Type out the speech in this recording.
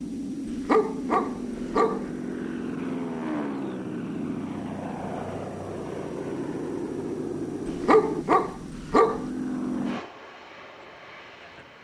(no speech)